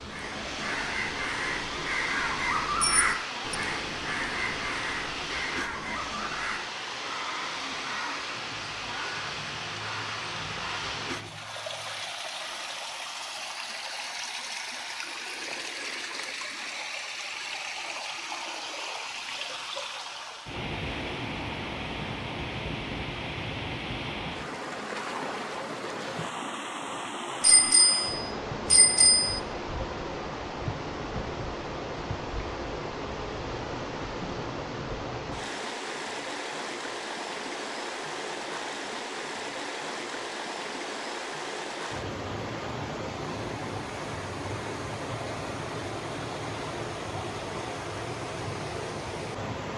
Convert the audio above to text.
(no speech)